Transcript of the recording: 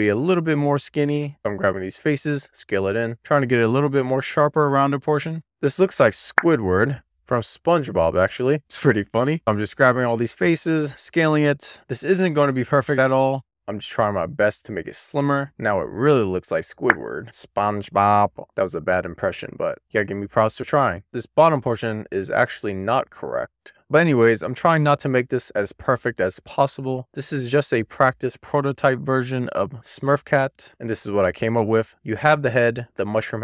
be a little bit more skinny. I'm grabbing these faces, scale it in, trying to get a little bit more sharper rounded portion. This looks like Squidward from SpongeBob, actually. It's pretty funny. I'm just grabbing all these faces, scaling it. This isn't going to be perfect at all. I'm just trying my best to make it slimmer. Now it really looks like Squidward. SpongeBob. That was a bad impression, but you gotta give me props for trying. This bottom portion is actually not correct. But anyways, I'm trying not to make this as perfect as possible. This is just a practice prototype version of Smurfcat, and this is what I came up with. You have the head, the mushroom